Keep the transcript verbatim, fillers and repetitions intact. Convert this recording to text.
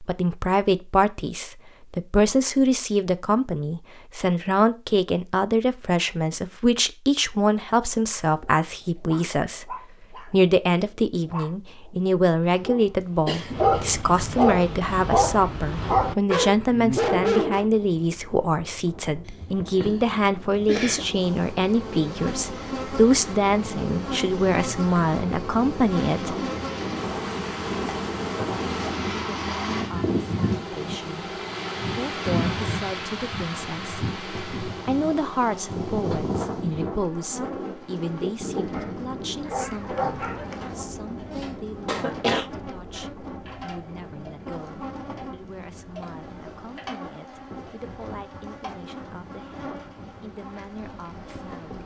but in private parties, the persons who receive the company send round cake and other refreshments, of which each one helps himself as he pleases. Near the end of the evening, in a well-regulated ball, it is customary to have a supper, when the gentlemen stand behind the ladies who are seated. In giving the hand for a lady's chain or any figures, those dancing should wear a smile and accompany it. Therefore, he said to the princess, "I know the hearts of poets. In repose, even they seem clutching something, something they love to touch and would never let go. Would wear a smile and accompany it with a polite inclination of the head in the manner of a salutation."